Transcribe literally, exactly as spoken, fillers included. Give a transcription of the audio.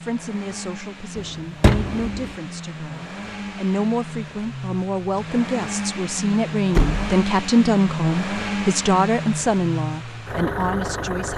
difference in their social position made no difference to her, and no more frequent or more welcome guests were seen at Rainey than Captain Duncombe, his daughter and son-in-law, and honest Joyce